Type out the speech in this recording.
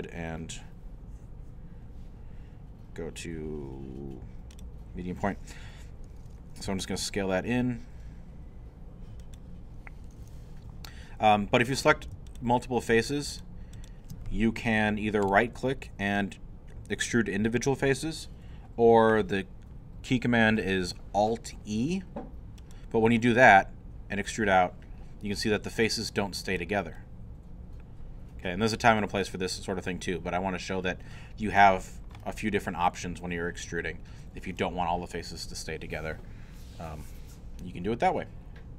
and go to median point. So I'm just going to scale that in. But if you select multiple faces, you can either right-click and extrude individual faces, or the key command is Alt-E. But when you do that and extrude out, you can see that the faces don't stay together. Okay, and there's a time and a place for this sort of thing too, but I want to show that you have a few different options when you're extruding. If you don't want all the faces to stay together, you can do it that way.